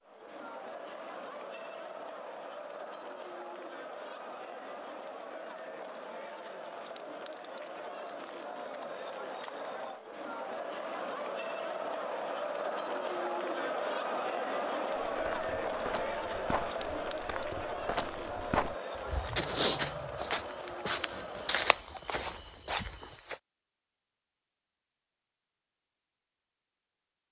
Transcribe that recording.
(no speech)